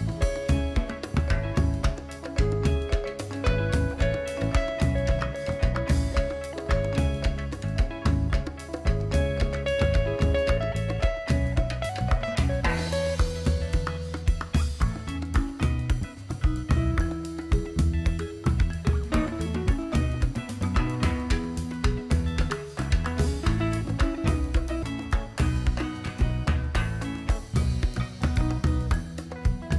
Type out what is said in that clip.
(no speech)